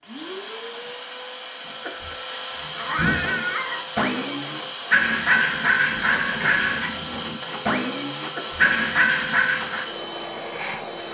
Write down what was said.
(no speech)